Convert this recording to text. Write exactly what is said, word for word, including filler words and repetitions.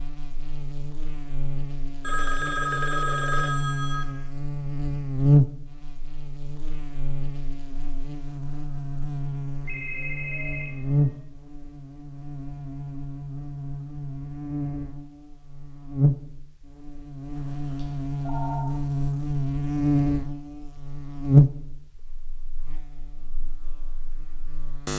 (no speech)